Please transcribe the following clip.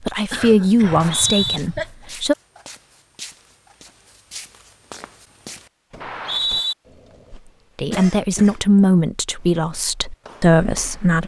but I fear you are mistaken. And there is not a moment to be lost. Service, madam.